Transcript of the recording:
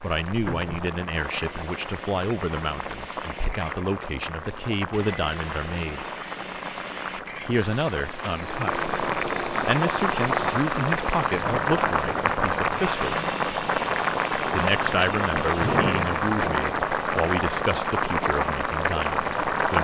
but I knew I needed an airship in which to fly over the mountains and pick out the location of the cave where the diamonds are made. Here's another, uncut. And Mr. Jenks drew from his pocket what looked like a piece of crystal. The next I remember was eating a brood meal while we discussed the future of making diamonds.